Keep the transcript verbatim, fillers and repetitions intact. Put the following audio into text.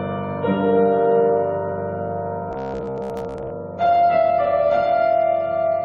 (no speech)